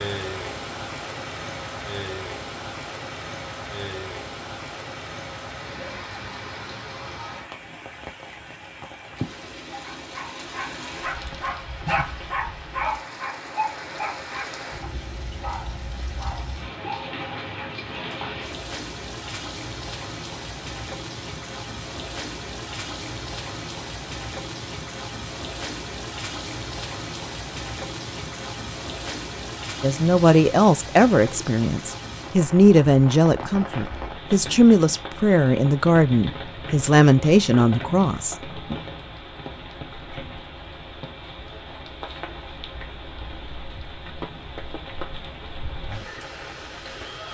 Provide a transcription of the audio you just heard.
As nobody else ever experienced. His need of angelic comfort, his tremulous prayer in the garden, his lamentation on the cross.